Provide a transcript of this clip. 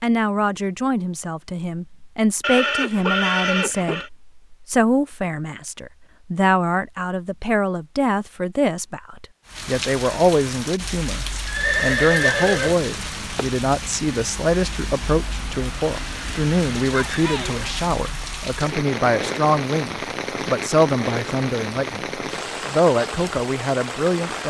And now Roger joined himself to him, and spake to him aloud, and said, So, fair master, thou art out of the peril of death for this bout. Yet they were always in good humor, and during the whole voyage we did not see the slightest approach to a quarrel. After noon we were treated to a shower, accompanied by a strong wind, but seldom by thunder and lightning, though at Coca we had a brilliant